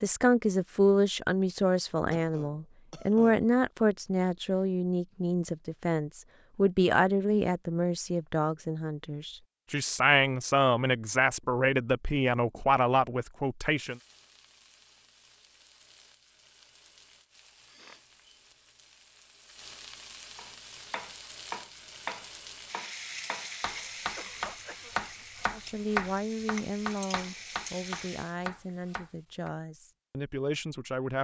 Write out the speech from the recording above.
The skunk is a foolish, unresourceful animal, and were it not for its natural, unique means of defense, would be utterly at the mercy of dogs and hunters. She sang some and exasperated the piano quite a lot with quotations. Partially wiry and long over the eyes and under the jaws. Manipulations which I would have